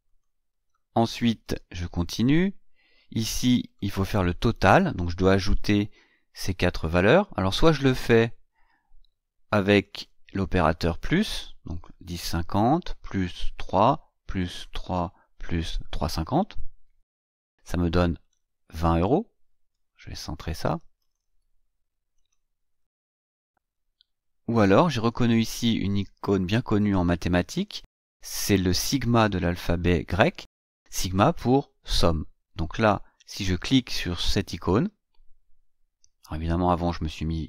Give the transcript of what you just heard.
Ensuite, je continue. Ici, il faut faire le total, donc je dois ajouter ces 4 valeurs. Alors soit je le fais avec l'opérateur plus, donc 10,50 plus 3 plus 3 plus 3,50. Ça me donne 20 €. Je vais centrer ça. Ou alors, j'ai reconnu ici une icône bien connue en mathématiques. C'est le sigma de l'alphabet grec. Sigma pour somme. Donc là, si je clique sur cette icône, alors évidemment avant je me suis mis